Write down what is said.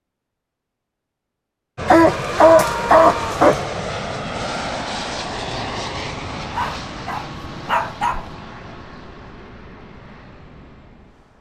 (no speech)